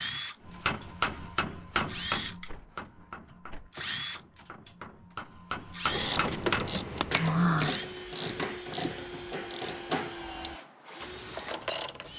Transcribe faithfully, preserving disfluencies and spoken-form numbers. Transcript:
(no speech)